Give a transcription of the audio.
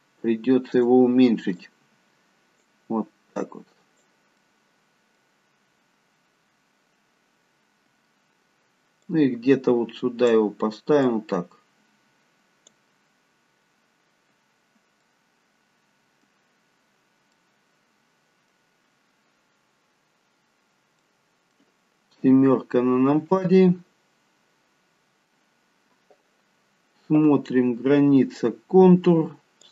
Придется его уменьшить. Вот так вот. Ну и где-то вот сюда его поставим вот так. Семерка на нампаде. Смотрим граница, контур.